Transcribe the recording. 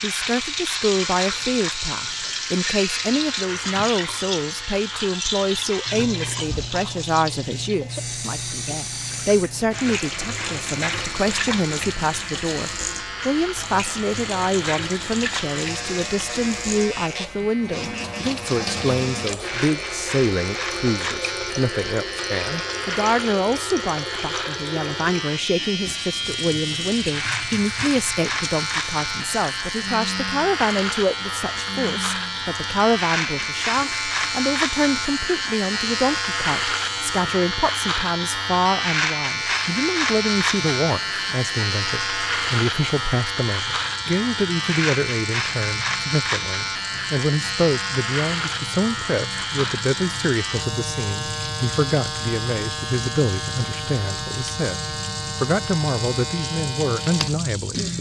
He skirted the school by a field path, in case any of those narrow souls paid to employ so aimlessly the precious hours of his youth might be there. They would certainly be tactless enough to question him as he passed the door. William's fascinated eye wandered from the cherries to a distant view out of the window. It also explains those big sailing cruisers. Nothing else can. The gardener also bounced back with a yell of anger, shaking his fist at William's window. He neatly escaped the donkey cart himself, but he crashed the caravan into it with such force that the caravan broke a shaft and overturned completely onto the donkey cart, scattering pots and pans far and wide. Would you mind letting me see the warrant? Asked the inventor, and the official passed them over, gazed at each of the other 8 in turn, significantly, and when he spoke, the geologist was so impressed with the deadly seriousness of the scene, he forgot to be amazed at his ability to understand what was said. Forgot to marvel that these men were undeniably